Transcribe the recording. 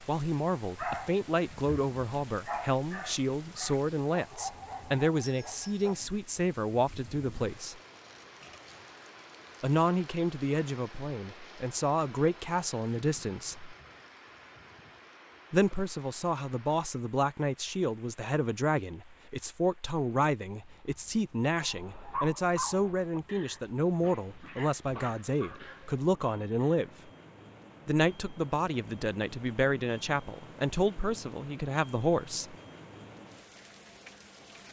While he marveled, a faint light glowed over hauberk, helm, shield, sword, and lance, and there was an exceeding sweet savor wafted through the place. Anon he came to the edge of a plain, and saw a great castle in the distance. Then Percival saw how the boss of the Black Knight's shield was the head of a dragon, its forked tongue writhing, its teeth gnashing, and its eyes so red and fiendish that no mortal, unless by God's aid, could look on it and live. The knight took the body of the dead knight to be buried in a chapel, and told Percival he could have the horse.